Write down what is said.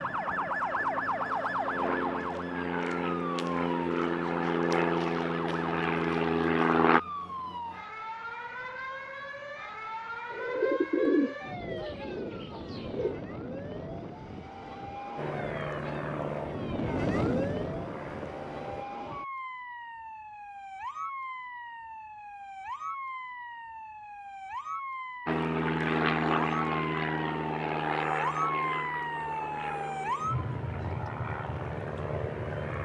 (no speech)